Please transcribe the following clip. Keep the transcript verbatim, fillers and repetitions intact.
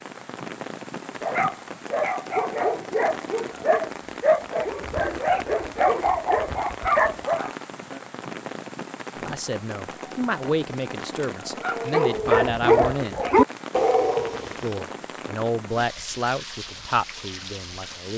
I said no. He might wake and make a disturbance, and then they'd find out I weren't in. Roared, an old black slouch with the top caved in like a